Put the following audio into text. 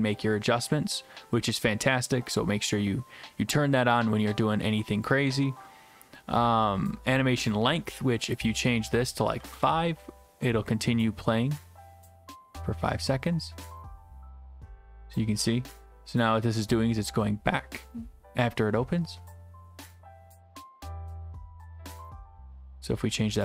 make your adjustments, which is fantastic. So make sure you turn that on when you're doing anything crazy. Animation length, which if you change this to like 5, it'll continue playing for 5 seconds. So you can see. So now what this is doing is it's going back after it opens. So if we change that